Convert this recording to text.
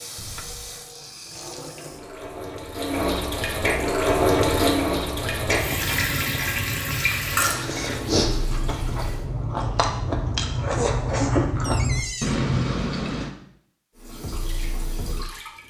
(no speech)